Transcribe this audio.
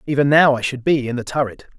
Even now I should be in the turret.